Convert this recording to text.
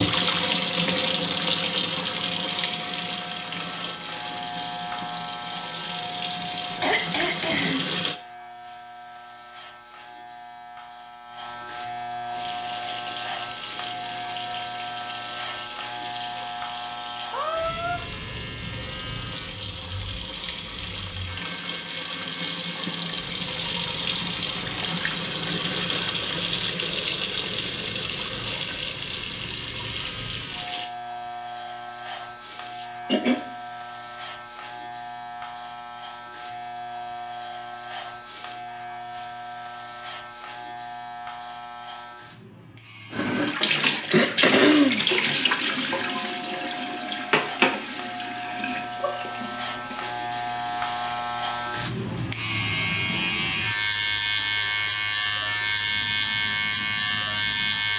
(no speech)